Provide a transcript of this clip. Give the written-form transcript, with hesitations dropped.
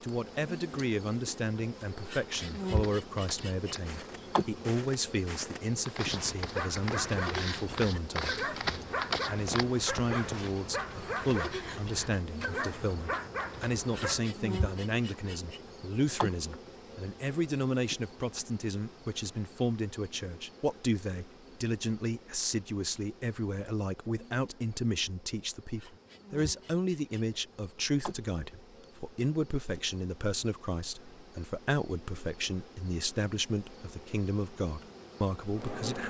To whatever degree of understanding and perfection a follower of Christ may have attained, he always feels the insufficiency of his understanding and fulfillment of it, and is always striving towards a fuller understanding and fulfillment. And is not the same thing done in Anglicanism, Lutheranism, and in every denomination of Protestantism which has been formed into a church? What do they, diligently, assiduously, everywhere alike, without intermission, teach the people? There is only the image of truth to guide him, for inward perfection in the person of Christ, and for outward perfection in the establishment of the kingdom of God. Remarkable because it